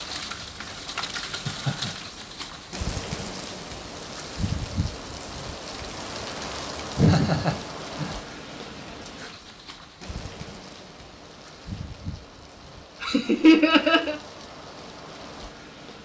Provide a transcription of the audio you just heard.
(no speech)